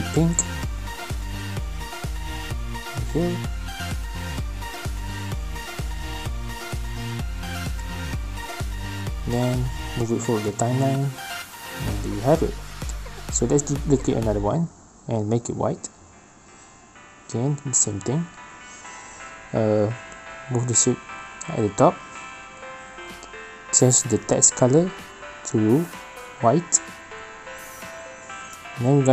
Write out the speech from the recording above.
Pink. Okay. Then move it forward the timeline, and there you have it. So let's duplicate another one and make it white. Again, the same thing. Move the shape at the top, change the text color to white, and then we're